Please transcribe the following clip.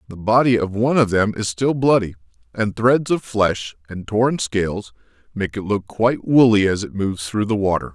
The body of one of them is still bloody, and threads of flesh and torn scales make it look quite woolly as it moves through the water.